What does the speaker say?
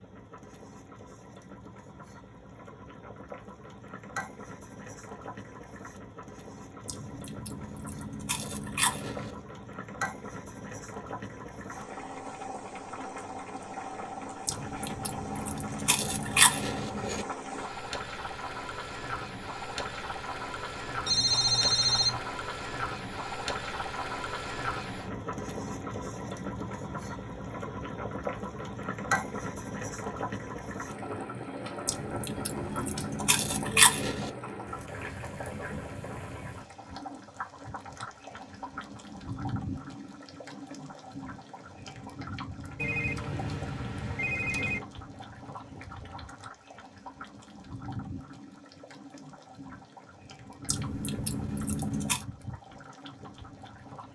(no speech)